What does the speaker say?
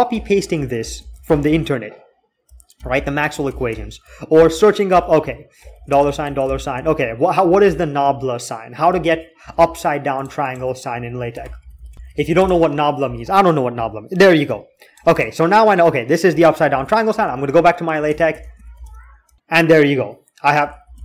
copy-pasting this from the internet, right? The Maxwell equations, or searching up, okay, $, okay, what is the Nabla sign? How to get upside down triangle sign in LaTeX. If you don't know what Nabla means, I don't know what Nabla means. There you go. Okay, so now I know, okay, this is the upside down triangle sign. I'm going to go back to my LaTeX, and there you go. I have